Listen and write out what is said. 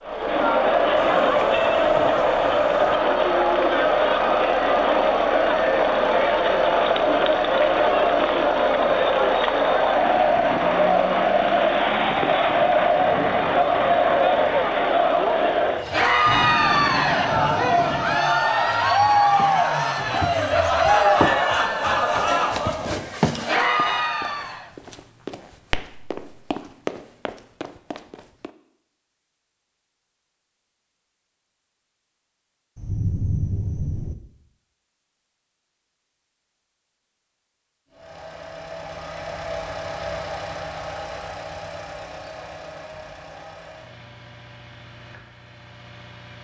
(no speech)